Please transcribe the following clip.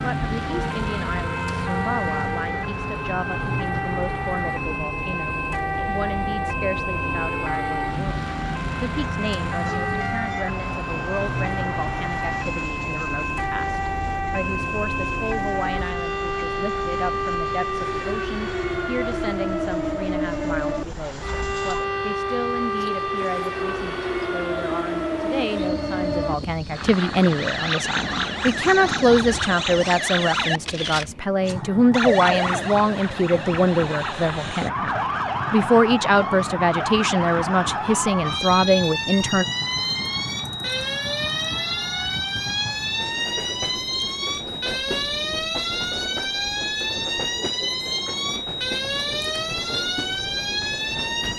But of the East Indian islands, Sumbawa, lying east of Java, contains the most formidable volcano, one indeed scarcely without a rival in the world. The peak's name are the most apparent remnants of a world-rending volcanic activity in the remote past, by whose force this whole Hawaiian island was lifted up from the depths of the ocean, here descending some 3.5 miles below the surface level. They still indeed appear as if recent, though there are today no signs of volcanic activity anywhere on this island. We cannot close this chapter without some reference to the goddess Pele, to whom the Hawaiians long imputed the wonderwork of their volcanic power. Before each outburst of agitation, there was much hissing and throbbing with internal...